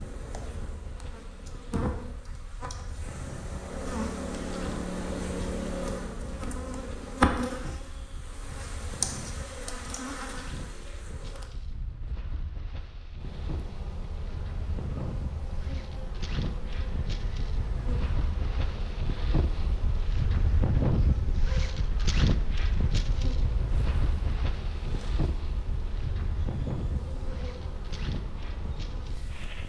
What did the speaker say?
(no speech)